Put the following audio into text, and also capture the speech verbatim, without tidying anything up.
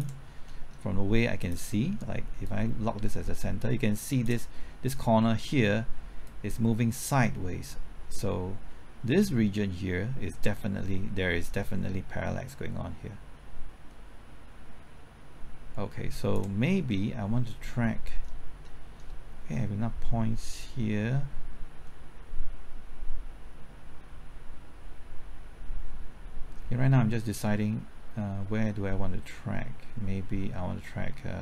from the way I can see, like if I lock this as a center, you can see this this corner here is moving sideways. So this region here is definitely, there is definitely parallax going on here. Okay, so maybe I want to track, okay, I have enough points here. Okay, right now I'm just deciding uh, where do I want to track. Maybe I want to track uh,